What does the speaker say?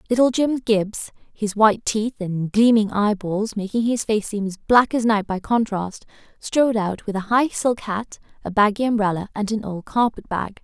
Little Jim Gibbs, his white teeth and gleaming eyeballs making his face seem as black as night by contrast, strode out with a high silk hat, a baggy umbrella, and an old carpet bag.